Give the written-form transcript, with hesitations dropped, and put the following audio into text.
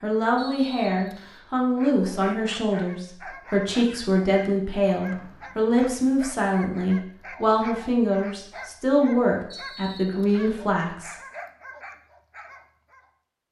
Her lovely hair hung loose on her shoulders. Her cheeks were deadly pale. Her lips moved silently, while her fingers still worked at the green flax.